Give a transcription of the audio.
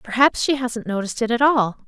Perhaps she hasn't noticed it at all.